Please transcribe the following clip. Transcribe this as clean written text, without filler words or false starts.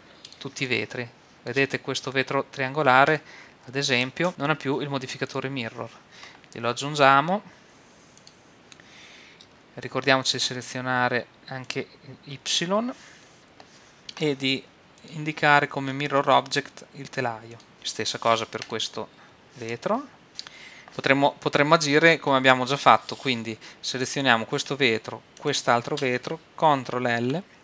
tutti i vetri. Vedete questo vetro triangolare, ad esempio, non ha più il modificatore mirror. Glielo aggiungiamo. Ricordiamoci di selezionare anche Y e di indicare come mirror object il telaio. Stessa cosa per questo vetro. Potremmo agire come abbiamo già fatto, quindi selezioniamo questo vetro, quest'altro vetro, CTRL L